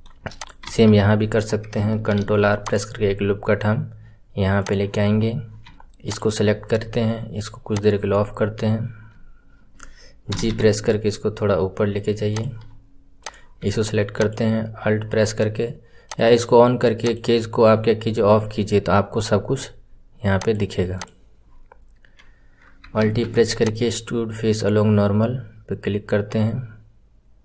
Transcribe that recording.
Same यहाँ भी कर सकते हैं। Ctrl+R प्रेस करके एक लूप कट हम यहाँ पे लेके आएंगे, इसको सेलेक्ट करते हैं, इसको कुछ देर के लिए ऑफ करते हैं, G प्रेस करके इसको थोड़ा ऊपर लेके जाइए, इसको सेलेक्ट करते हैं, Alt प्रेस करके या इसको ऑन करके केज को आप क्या कीजिए ऑफ कीजिए, तो आपको सब कुछ यहाँ पे दिखेगा। Alt प्रेस करके एक्सट्रूड फेस अलोंग नॉर्मल पे क्लिक करते हैं,